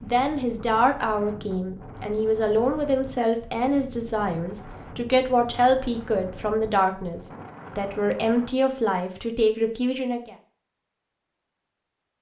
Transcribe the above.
Then his dark hour came, and he was alone with himself and his desires to get what help he could from the darkness that were empty of life, to take refuge in a cave.